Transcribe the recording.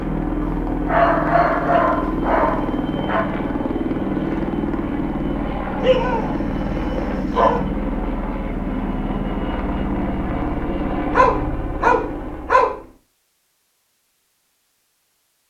(no speech)